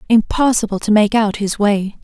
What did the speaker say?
Impossible to make out his way.